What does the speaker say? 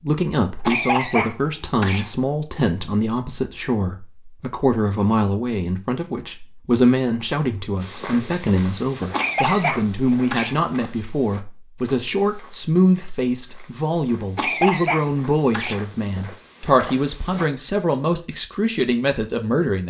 Looking up, we saw for the first time a small tent on the opposite shore, 1/4 mile away, in front of which was a man shouting to us and beckoning us over. The husband, whom we had not met before, was a short, smooth-faced, voluble, overgrown boy sort of man. He was pondering several most excruciating methods of murdering them.